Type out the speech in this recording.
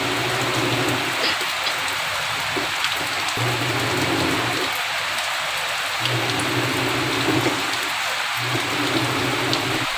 (no speech)